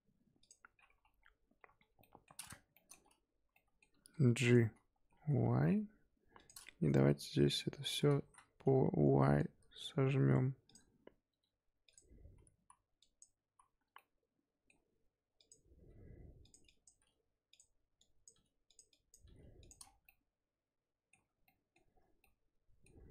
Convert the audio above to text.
GY. И давайте здесь это все по Y сожмем.